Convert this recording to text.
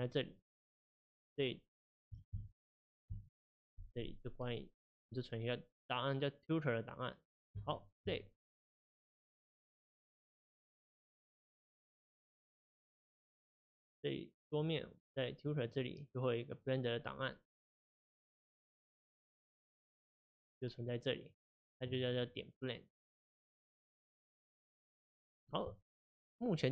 在这里，这里就关于就存一个档案叫 tutor 的档案。好，这里桌面在 tutor 这里就会有一个 Blender 的档案，就存在这里，它就叫点 blend。好，目前